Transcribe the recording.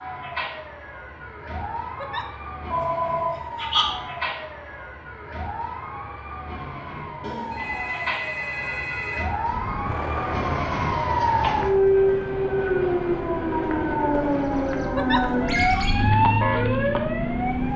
(no speech)